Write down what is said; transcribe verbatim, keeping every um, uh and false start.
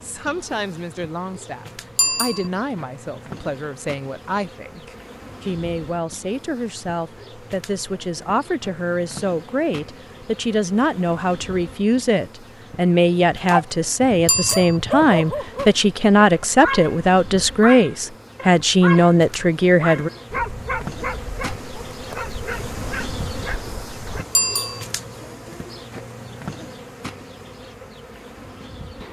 Sometimes, Mister Longstaff, I deny myself the pleasure of saying what I think. She may well say to herself that this which is offered to her is so great that she does not know how to refuse it, and may yet have to say at the same time that she cannot accept it without disgrace. Had she known that Tregear had... Re-